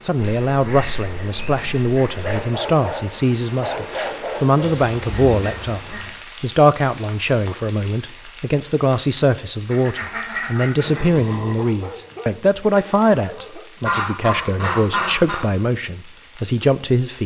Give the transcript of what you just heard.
Suddenly a loud rustling and a splash in the water made him start and seize his musket. From under the bank a boar leapt up, his dark outline showing for a moment against the glassy surface of the water, and then disappearing among the reeds. "That's what I fired at," muttered Lukashka in a voice choked by emotion, as he jumped to his feet.